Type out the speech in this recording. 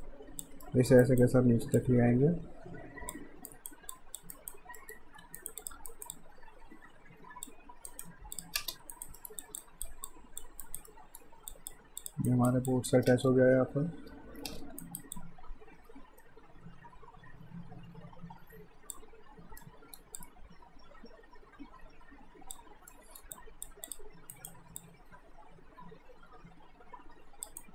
इसे ऐसे के साथ नीचे तक ले आएंगे। ये हमारे बोर्ड से अटैच हो गया है यहाँ पर।